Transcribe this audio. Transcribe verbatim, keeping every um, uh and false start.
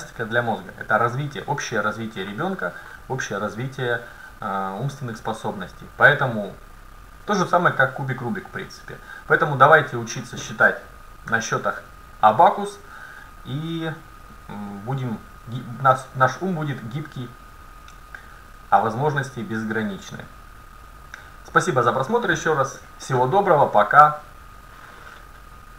для мозга. Это развитие, общее развитие ребенка, общее развитие э, умственных способностей. Поэтому то же самое, как кубик Рубик, в принципе. Поэтому давайте учиться считать на счетах абакус, и будем, наш, наш ум будет гибкий, а возможности безграничны. Спасибо за просмотр еще раз. Всего доброго, пока.